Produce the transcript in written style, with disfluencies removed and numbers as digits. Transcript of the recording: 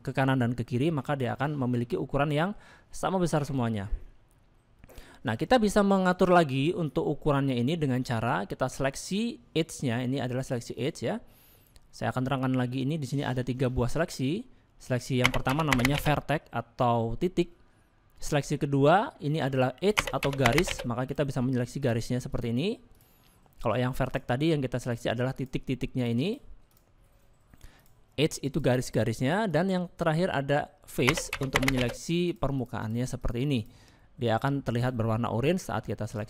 ke kanan dan ke kiri, maka dia akan memiliki ukuran yang sama besar semuanya. Nah, kita bisa mengatur lagi untuk ukurannya ini dengan cara kita seleksi edge-nya. Ini adalah seleksi edge ya. Saya akan terangkan lagi ini. Di sini ada 3 buah seleksi. Seleksi yang pertama namanya vertex atau titik. Seleksi kedua ini adalah edge atau garis, maka kita bisa menyeleksi garisnya seperti ini. Kalau yang vertex tadi yang kita seleksi adalah titik-titiknya ini. Edge itu garis-garisnya, dan yang terakhir ada face untuk menyeleksi permukaannya seperti ini. Dia akan terlihat berwarna oranye saat kita seleksi.